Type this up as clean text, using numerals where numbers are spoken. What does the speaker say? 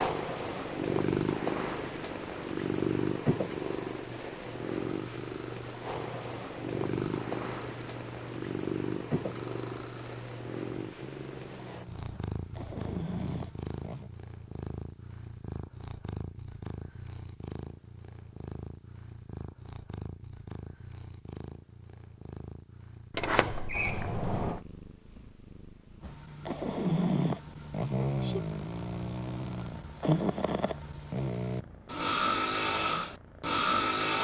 Shit.